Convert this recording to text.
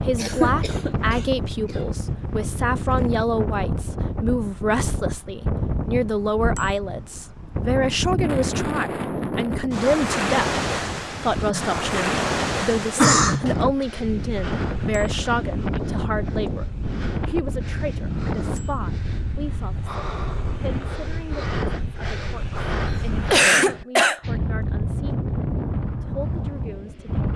His black, agate pupils, with saffron yellow whites, move restlessly near the lower eyelids. Vereshchagin was tried and condemned to death, thought Rostopchinin, though the senate had only condemned Vereshchagin to hard labor. He was a traitor and a spy, police officer, considering the presence of the corpse in the courtyard unseemly, told the dragoons to take